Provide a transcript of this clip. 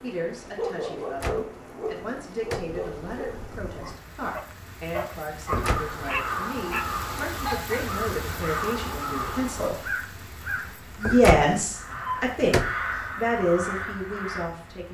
Peter's a touchy fellow, at once dictated a letter of protest to Clark, and Clark sent Peter's letter to me, marked with a great note of interrogation in blue pencil. Yes, I think. That is, if he leaves off taking